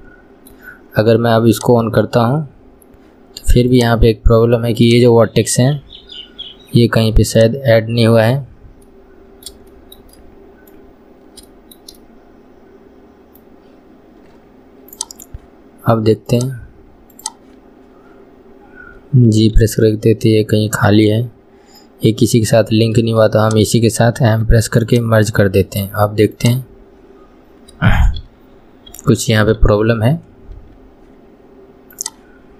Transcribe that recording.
अगर मैं अब इसको ऑन करता हूँ तो फिर भी यहाँ पे एक प्रॉब्लम है कि ये जो वर्टेक्स हैं ये कहीं पे शायद ऐड नहीं हुआ है। अब देखते हैं, जी प्रेस कर देते हैं, ये कहीं खाली है, ये किसी के साथ लिंक नहीं हुआ, तो हम इसी के साथ एम प्रेस करके मर्ज कर देते हैं। अब देखते हैं कुछ यहाँ पे प्रॉब्लम है।